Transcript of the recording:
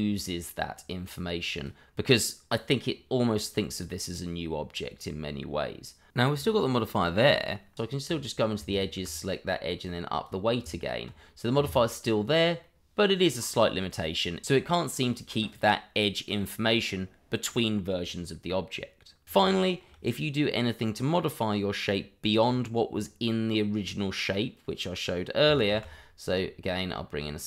loses that information, because I think it almost thinks of this as a new object in many ways. Now we've still got the modifier there, so I can still just go into the edges, select that edge, and then up the weight again. So the modifier's still there, but it is a slight limitation, so it can't seem to keep that edge information between versions of the object. Finally, if you do anything to modify your shape beyond what was in the original shape, which I showed earlier, so again, I'll bring in a